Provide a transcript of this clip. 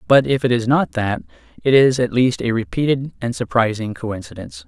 But if it is not that, it is at least a repeated and surprising coincidence.